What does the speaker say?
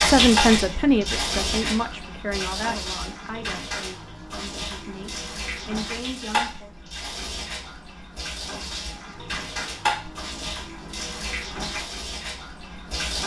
7/10 a penny if it's just ain't much for carrying all that along. I don't and James Young.